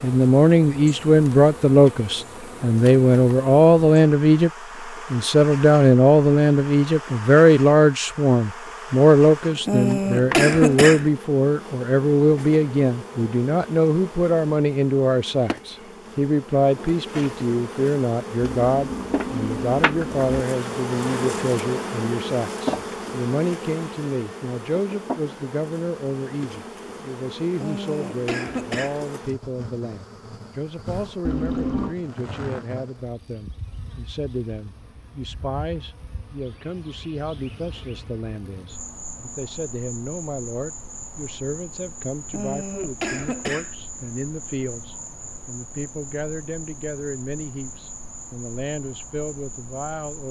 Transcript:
In the morning the east wind brought the locusts, and they went over all the land of Egypt, and settled down in all the land of Egypt, a very large swarm, more locusts than there ever were before or ever will be again. We do not know who put our money into our sacks. He replied, Peace be to you, fear not, your God, and the God of your father has given you the treasure in your sacks. Your money came to me. Now Joseph was the governor over Egypt. It was he who sold grain to all the people of the land. Joseph also remembered the dreams which he had had about them, and said to them, You spies, you have come to see how defenseless the land is. But they said to him, No, my lord, your servants have come to buy food in the courts and in the fields. And the people gathered them together in many heaps, and the land was filled with a vile odor.